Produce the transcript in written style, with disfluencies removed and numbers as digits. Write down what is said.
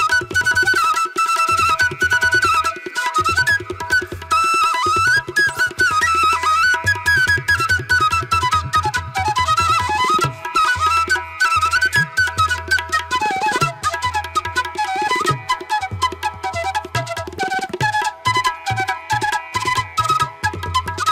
(no speech)